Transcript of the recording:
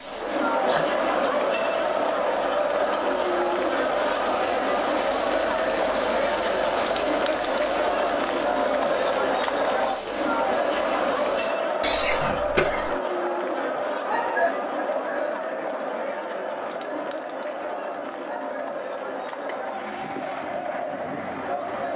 (no speech)